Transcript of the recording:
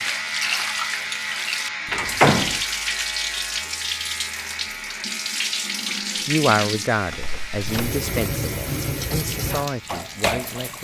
You are regarded as indispensable, and society won't let